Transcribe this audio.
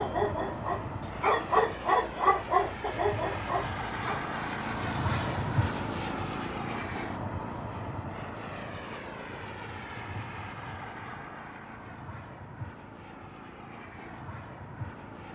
(no speech)